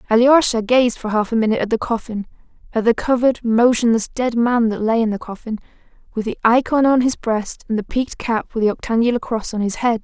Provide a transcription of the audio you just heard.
Alyosha gazed for half a minute at the coffin, at the covered, motionless dead man that lay in the coffin, with the icon on his breast and the peaked cap with the octangular cross on his head.